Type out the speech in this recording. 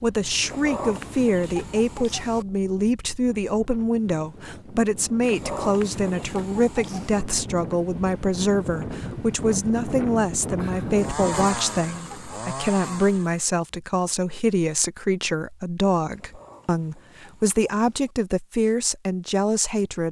With a shriek of fear, the ape which held me leaped through the open window, but its mate closed in a terrific death struggle with my preserver, which was nothing less than my faithful watch thing. I cannot bring myself to call so hideous a creature a dog. Was the object of the fierce and jealous hatred